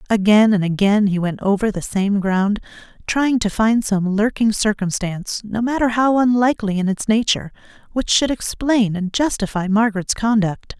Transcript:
Again and again he went over the same ground, trying to find some lurking circumstance, no matter how unlikely in its nature, which should explain and justify Margaret's conduct.